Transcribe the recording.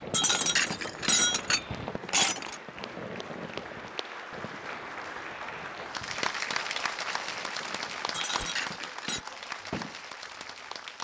(no speech)